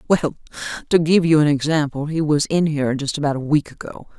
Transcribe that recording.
Well, to give you an example, he was in here just about a week ago.